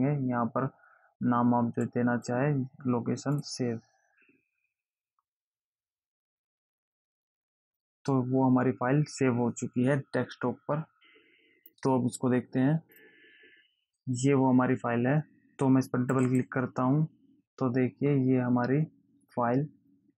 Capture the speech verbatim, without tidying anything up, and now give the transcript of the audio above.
यहाँ पर नाम आप जो देना चाहे, लोकेशन सेव, तो वो हमारी फाइल सेव हो चुकी है डेस्कटॉप पर। तो अब इसको देखते हैं, ये वो हमारी फाइल है। तो मैं इस पर डबल क्लिक करता हूँ तो देखिए ये हमारी फाइल